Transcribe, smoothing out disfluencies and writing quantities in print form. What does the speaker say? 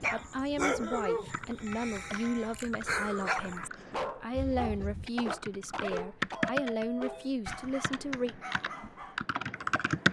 but I am his wife, and none of you love him as I love him. I alone refuse to despair. I alone refuse to listen to